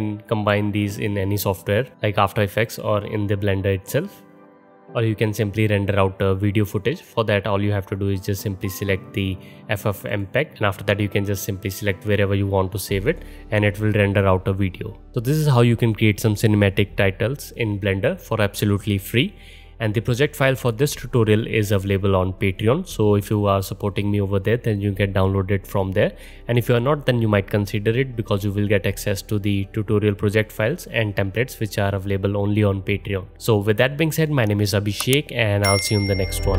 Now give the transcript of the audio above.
combine these in any software like After Effects or in the Blender itself, or you can simply render out video footage. For that, all you have to do is just simply select the FFmpeg, and after that you can just simply select wherever you want to save it, and it will render out a video. So this is how you can create some cinematic titles in Blender for absolutely free. And the project file for this tutorial is available on Patreon. So if you are supporting me over there, then you can download it from there. And if you are not, then you might consider it, because you will get access to the tutorial project files and templates which are available only on Patreon. So with that being said, my name is Abhishek, and I'll see you in the next one.